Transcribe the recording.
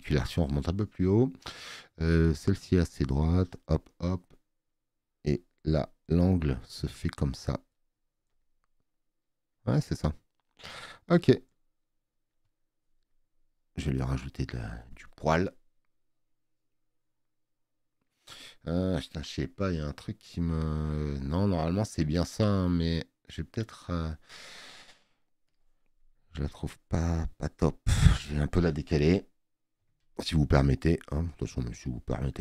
Puis on remonte un peu plus haut. Celle-ci est assez droite. Hop, hop. Et là, l'angle se fait comme ça. Ouais, c'est ça. Ok. Je vais lui rajouter du poil. Putain, je sais pas, il y a un truc qui me... Non, normalement, c'est bien ça, hein, mais je vais peut-être... Je la trouve pas top. Je vais un peu la décaler. Si vous permettez. Hein. De toute façon, si vous permettez.